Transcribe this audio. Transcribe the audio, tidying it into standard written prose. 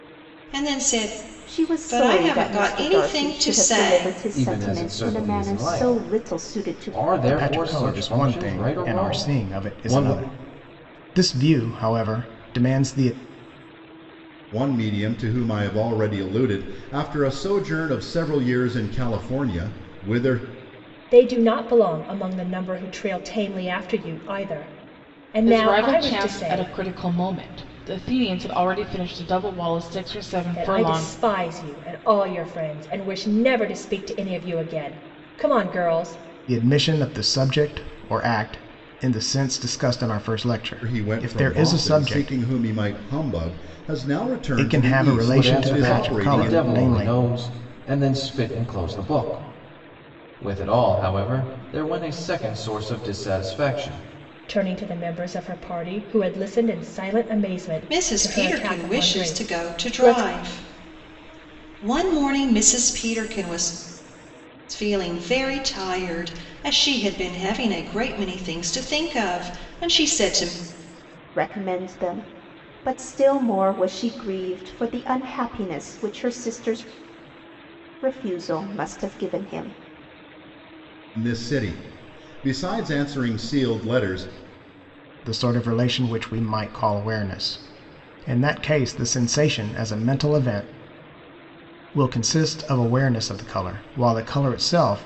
and then said, "She was but I haven't got anything to say." His sentiments in a manner so little suited to Natural color is one thing, and our seeing of it is another. This view, however, demands the one medium to whom I have already alluded, after a sojourn of several years in California, whither they do not belong among the number who trail tamely after you either. And his now rival chanced at a critical moment. The Athenians had already finished a double wall of 6 or 7 furlongs. I despise you and all your friends, and wish never to speak to any of you again. Come on, girls. The admission of the subject or act in the sense discussed in our first lecture. If there is a subject seeking whom he might humbug, has now returned, it can have a relation to the patch of color, namely nose, and then spit and close the book. With it all, however, there went a second source of dissatisfaction. Turning to the members of her party, who had listened in silent amazement. Mrs. Peterkin wishes to go to drive. One morning Mrs. Peterkin was feeling very tired, as she had been having a great many things to think of, and she said to me, "Recommends them." But still more was she grieved for the unhappiness which her sister's refusal must have given him. In this city, besides answering sealed letters, the sort of relation which we might call awareness. In that case, the sensation as a mental event will consist of awareness of the color, while the color itself